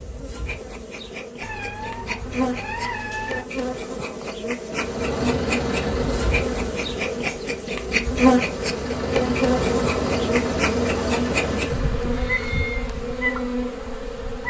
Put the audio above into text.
(no speech)